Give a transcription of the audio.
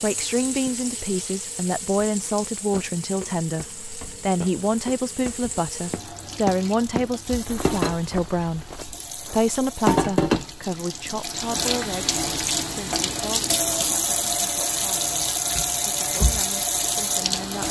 Break string beans into pieces and let boil in salted water until tender. Then heat 1 tablespoonful of butter, stir in 1 tablespoonful of flour until brown. Place on a platter, cover with chopped hard-boiled eggs, sprinkle with salt,